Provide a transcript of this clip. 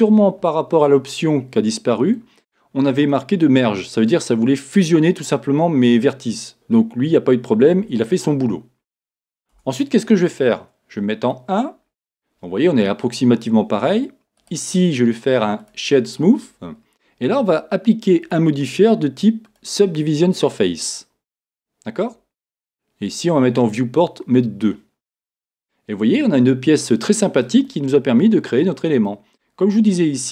sûrement par rapport à l'option qui a disparu, on avait marqué de merge. Ça veut dire que ça voulait fusionner tout simplement mes vertices. Donc lui, il n'y a pas eu de problème, il a fait son boulot. Ensuite, qu'est-ce que je vais faire? Je vais me mettre en 1. Vous voyez, on est approximativement pareil. Ici, je vais faire un Shade Smooth. Et là, on va appliquer un modifier de type Subdivision Surface. D'accord? Et ici, on va mettre en Viewport, mettre 2. Et vous voyez, on a une pièce très sympathique qui nous a permis de créer notre élément. Comme je vous disais ici,